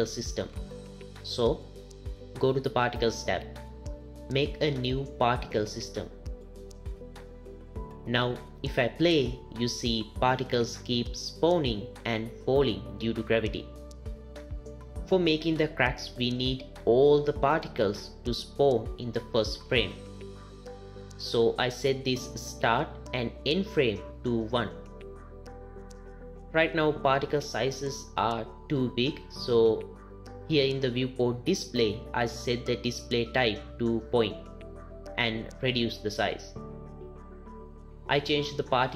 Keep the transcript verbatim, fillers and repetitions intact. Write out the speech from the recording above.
the system. So go to the Particles tab. Make a new particle system. Now if I play, you see particles keep spawning and falling due to gravity. For making the cracks, we need all the particles to spawn in the first frame. So I set this start and end frame to one. Right now particle sizes are too big, so here in the viewport display I set the display type to point and reduce the size. I changed the particle